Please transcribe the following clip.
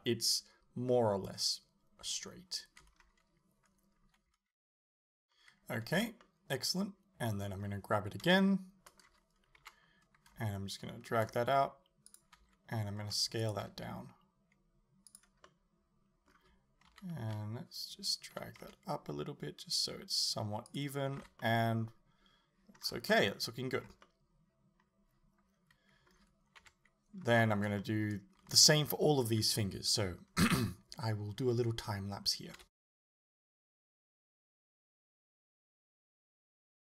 it's more or less straight. Okay, excellent. And then I'm going to grab it again. And I'm just going to drag that out. And I'm going to scale that down. And let's just drag that up a little bit just so it's somewhat even. And it's okay, it's looking good. Then I'm going to do the same for all of these fingers. So I will do a little time lapse here.